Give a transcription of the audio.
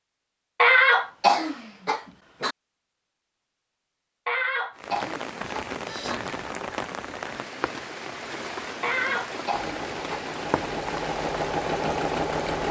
(no speech)